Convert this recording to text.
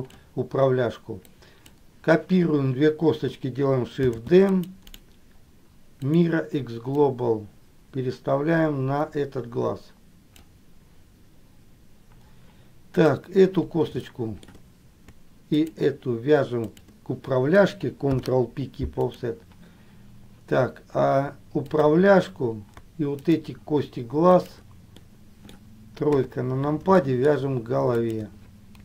управляшку. Копируем 2 косточки, делаем Shift-D. Mira X Global переставляем на этот глаз. Так, эту косточку и эту вяжем к управляшке, Ctrl-P, Keep Offset. Так, а управляшку и вот эти кости глаз, тройка на нампаде, вяжем к голове.